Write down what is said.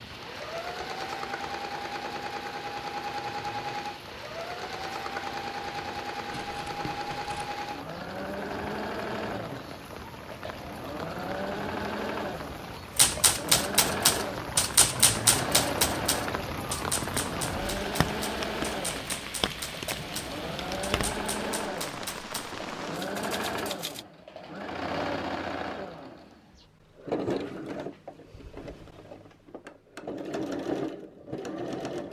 (no speech)